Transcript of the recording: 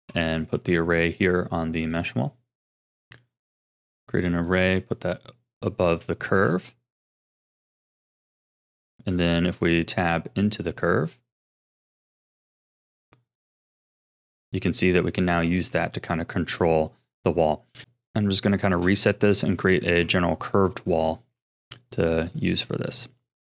and put the array here on the mesh wall. Create an array, put that above the curve. And then if we tab into the curve, you can see that we can now use that to kind of control the wall. I'm just going to kind of reset this and create a general curved wall to use for this.